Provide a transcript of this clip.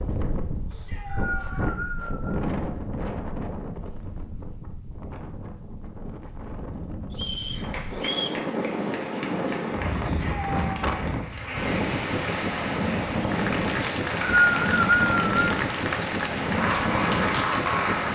(no speech)